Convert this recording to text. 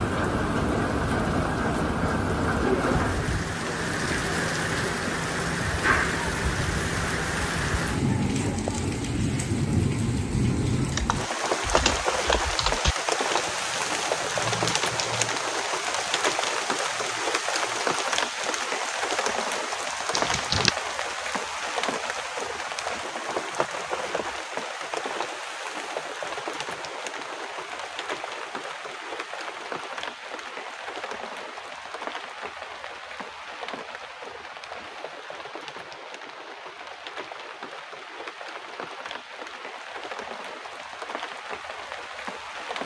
(no speech)